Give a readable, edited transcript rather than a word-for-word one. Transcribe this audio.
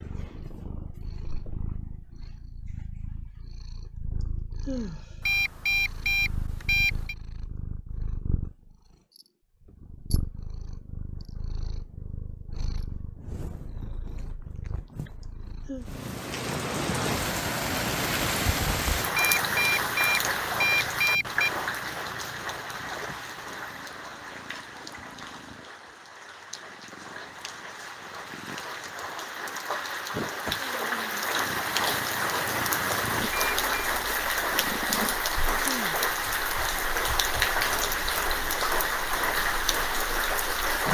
(no speech)